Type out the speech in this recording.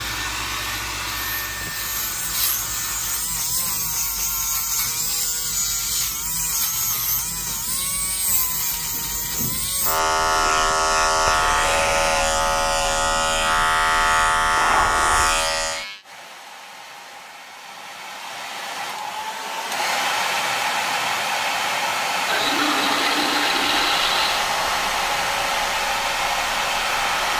(no speech)